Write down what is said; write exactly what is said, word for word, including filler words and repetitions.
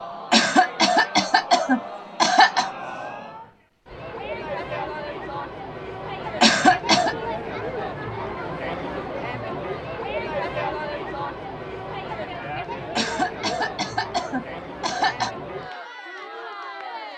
(no speech)